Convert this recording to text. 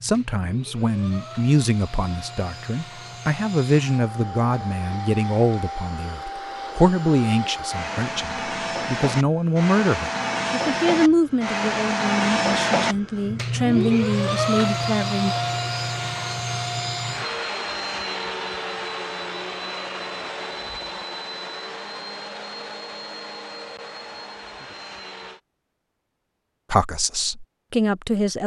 Sometimes, when musing upon this doctrine, I have a vision of the God-man getting old upon the earth, horribly anxious and wretched, because no one will murder him. I could hear the movement of the old woman as she gently, tremblingly, as Lady Clavering Caucasus. Up to his